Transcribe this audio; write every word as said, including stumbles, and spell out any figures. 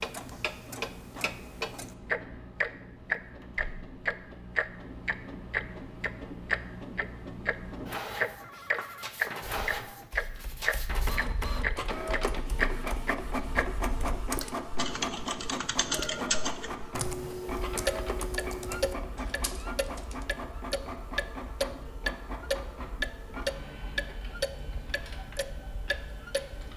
(no speech)